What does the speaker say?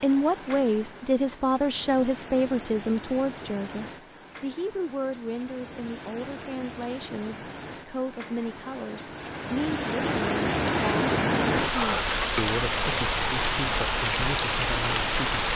In what ways did his father show his favoritism towards Joseph? The Hebrew word rendered in the older translations, coat of many colors, means literally cloth of many hues.